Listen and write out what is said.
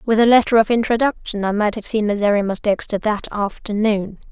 With a letter of introduction, I might have seen Miserrimus Dexter that afternoon.